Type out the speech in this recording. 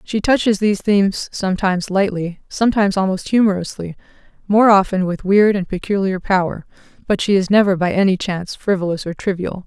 She touches these themes sometimes lightly, sometimes almost humorously, more often with weird and peculiar power, but she is never by any chance frivolous or trivial.